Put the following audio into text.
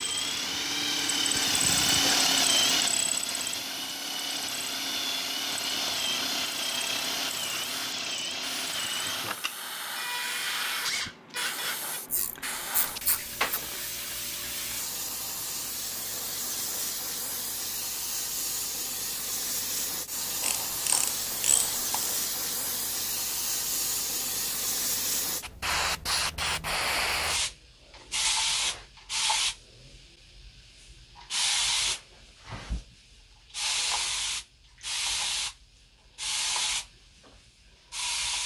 (no speech)